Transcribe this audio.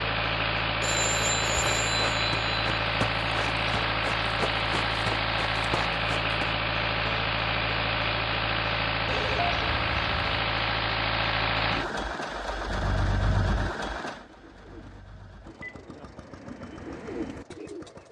(no speech)